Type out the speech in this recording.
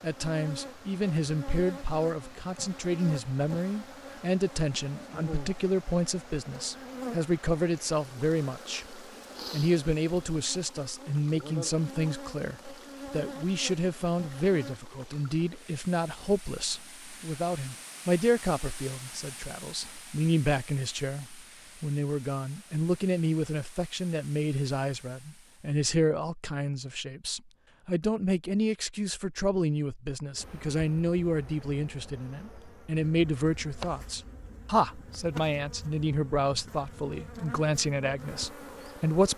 At times, even his impaired power of concentrating his memory and attention on particular points of business has recovered itself very much, and he has been able to assist us in making some things clear that we should have found very difficult indeed, if not hopeless, without him. "My dear Copperfield," said Traddles, leaning back in his chair when they were gone, and looking at me with an affection that made his eyes red, and his hair all kinds of shapes, "I don't make any excuse for troubling you with business, because I know you are deeply interested in it, and it may divert your thoughts." "Ha!" said my aunt, knitting her brows thoughtfully and glancing at Agnes. "And what's